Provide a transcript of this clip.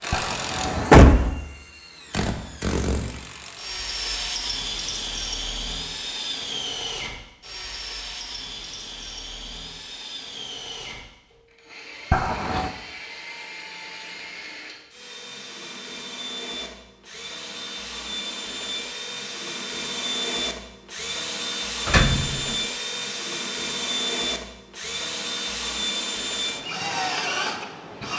(no speech)